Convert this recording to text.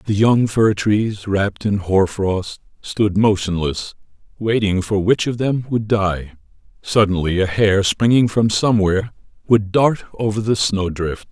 The young fir trees, wrapped in hoarfrost, stood motionless, waiting for which of them would die. Suddenly a hare springing from somewhere would dart over the snowdrift.